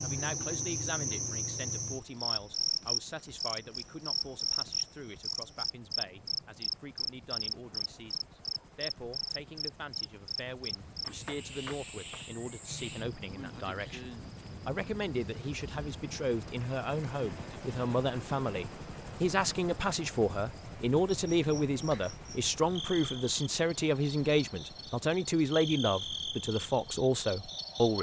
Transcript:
Having now closely examined it for an extent of 40 miles, I was satisfied that we could not force a passage through it across Baffin's Bay, as is frequently done in ordinary seasons. Therefore, taking advantage of a fair wind, we steered to the northward in order to seek an opening in that direction. I recommended that he should have his betrothed in her own home, with her mother and family. His asking a passage for her, in order to leave her with his mother, is strong proof of the sincerity of his engagement, not only to his lady love, but to the fox also, Ulrich.